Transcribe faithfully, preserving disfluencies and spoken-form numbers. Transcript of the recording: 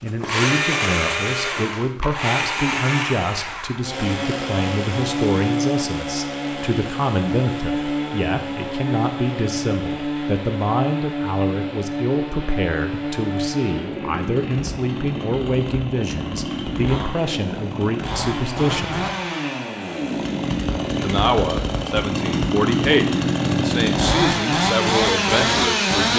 In an age of miracles, it would perhaps be unjust to dispute the claim of the historian's essence to the common benefit. Yet it cannot be dissembled that the mind of Alaric was ill prepared to receive, either in sleeping or waking visions, the impression of Greek superstition. Kanawha, seventeen forty-eight. In Saint Susan, several adventurous were